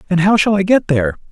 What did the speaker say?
And how shall I get there?